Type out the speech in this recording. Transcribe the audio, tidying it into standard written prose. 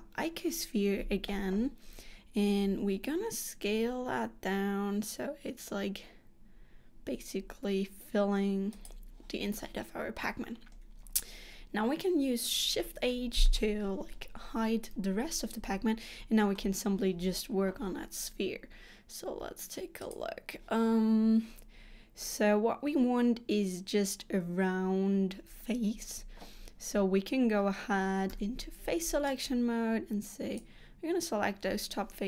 icosphere again, and we're gonna scale that down so it's like basically filling the inside of our Pac-Man. Now we can use Shift H to like hide the rest of the Pac-Man, and now we can simply just work on that sphere. So let's take a look. So what we want is just a round face. So we can go ahead into face selection mode and say we're gonna select those top faces